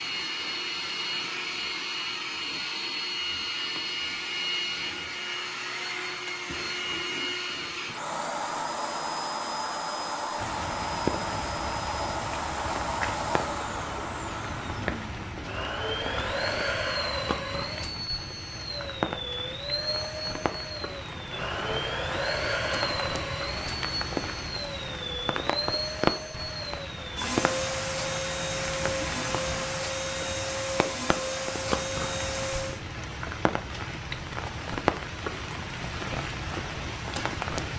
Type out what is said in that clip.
(no speech)